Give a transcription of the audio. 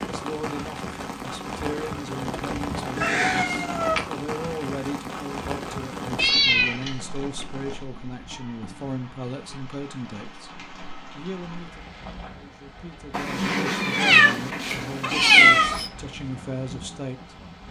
This war did not affect Presbyterians or independents or liberals, but they were all ready to hold out to it if there remained still spiritual connection with foreign prelates and potentates. The yearly meeting repeated the education of touching affairs of state.